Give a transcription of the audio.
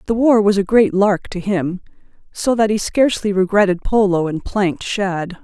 The war was a great lark to him, so that he scarcely regretted polo and planked shad.